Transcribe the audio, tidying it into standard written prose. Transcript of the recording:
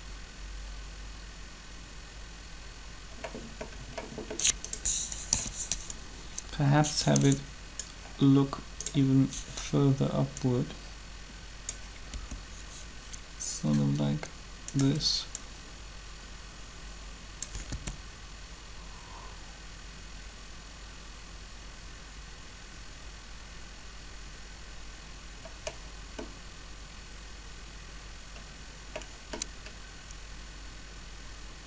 Perhaps have it look even further upward, sort of like this.